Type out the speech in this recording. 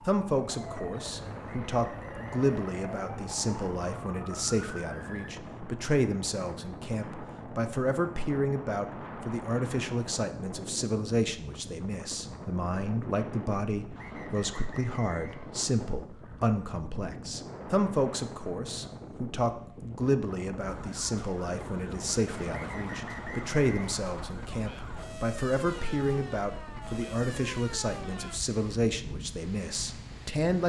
Some folks, of course, who talk glibly about the simple life when it is safely out of reach, betray themselves in camp by forever peering about for the artificial excitements of civilization which they miss. The mind, like the body, grows quickly hard, simple, uncomplex. Some folks, of course, who talk glibly about the simple life when it is safely out of reach, betray themselves in camp by forever peering about for the artificial excitements of civilization which they miss. Tanned like